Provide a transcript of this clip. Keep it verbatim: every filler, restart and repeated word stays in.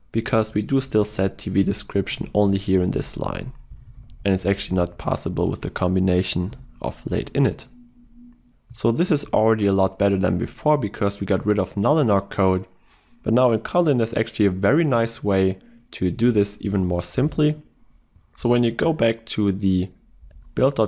because we do still set T V description only here in this line. And it's actually not possible with the combination of late init. So this is already a lot better than before because we got rid of null in our code. But now in Kotlin there's actually a very nice way to do this even more simply. So when you go back to the build dot